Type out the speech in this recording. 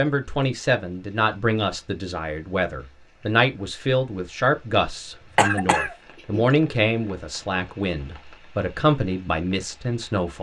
November 27 did not bring us the desired weather. The night was filled with sharp gusts from the north. The morning came with a slack wind, but accompanied by mist and snowfall.